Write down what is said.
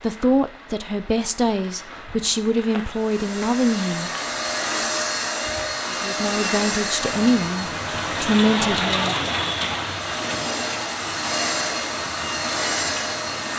The thought that her best days, which she would have employed in loving him, would be of no advantage to anyone, tormented her.